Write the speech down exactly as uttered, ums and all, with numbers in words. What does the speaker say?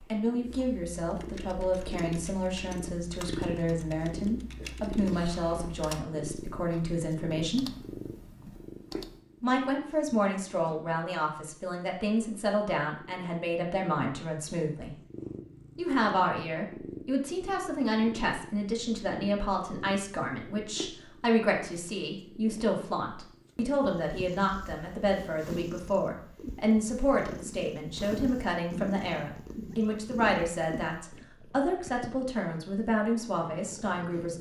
And will you give yourself the trouble of carrying similar assurances to his creditors in Meryton, of whom I shall also join a list according to his information? Mike went for his morning stroll round the office, feeling that things had settled down and had made up their mind to run smoothly. You have our ear. You would seem to have something on your chest in addition to that Neapolitan ice garment, which, I regret to see, you still flaunt. He told him that he had knocked them at the Bedford the week before, and in support of the statement showed him a cutting from the Era, in which the writer said that other acceptable terms were the bounding suaves, Steingruber's